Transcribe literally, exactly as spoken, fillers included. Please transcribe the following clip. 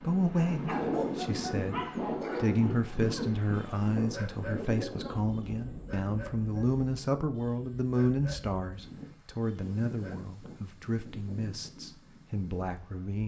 "Go away," she said, digging her fist into her eyes until her face was calm again. Down from the luminous upper world of the moon and stars toward the nether world of drifting mists and black ravines.